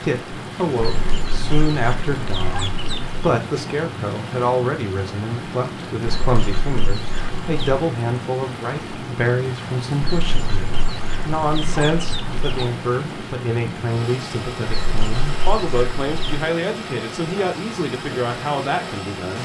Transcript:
Kit awoke soon after dawn, but the Scarecrow had already risen and plucked with his clumsy fingers a double handful of ripe berries from some bushes. "Nonsense," said the Emperor, but in a kindly, sympathetic tone. "Fogglebug claims to be highly educated, so he ought easily to figure out how that can be done."